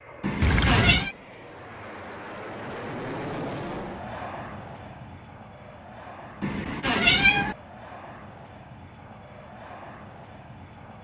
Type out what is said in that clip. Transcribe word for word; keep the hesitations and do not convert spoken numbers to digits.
(no speech)